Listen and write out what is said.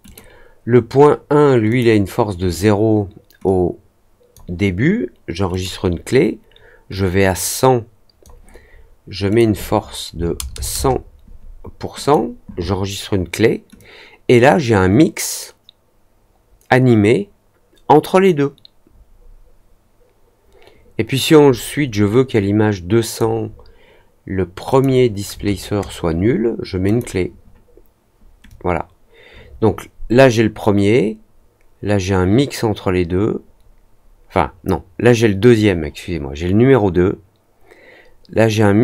Le point 1, lui, il a une force de 0 au début. J'enregistre une clé. Je vais à 100. Je mets une force de 100%. J'enregistre une clé. Et là, j'ai un mix animé entre les deux. Et puis si ensuite je veux qu'à l'image 200, le premier displacer soit nul, je mets une clé. Voilà. Donc là j'ai le premier, là j'ai un mix entre les deux. Enfin non, là j'ai le deuxième, excusez-moi, j'ai le numéro 2. Là j'ai un